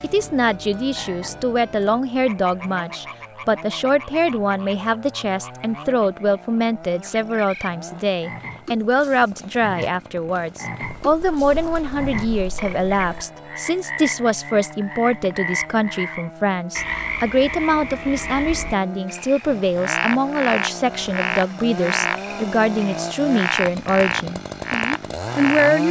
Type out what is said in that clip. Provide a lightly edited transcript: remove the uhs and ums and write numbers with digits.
It is not judicious to wet a long-haired dog much, but a short-haired one may have the chest and throat well fomented several times a day, and well rubbed dry afterwards. Although more than 100 years have elapsed since this was first imported to this country from France, a great amount of misunderstanding still prevails among a large section of dog breeders regarding its true nature and origin. And where are you